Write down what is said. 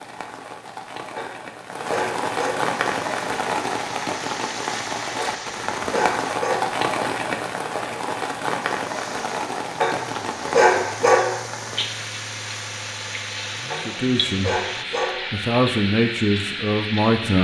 Producing 1,000 acres of maitland.